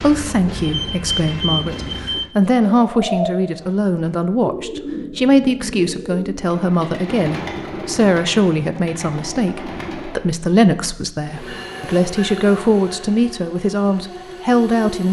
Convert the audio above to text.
"Oh, thank you," exclaimed Margaret, and then, half wishing to read it alone and unwatched, she made the excuse of going to tell her mother again. Sarah surely had made some mistake, that Mr. Lennox was there, lest he should go forwards to meet her with his arms held out in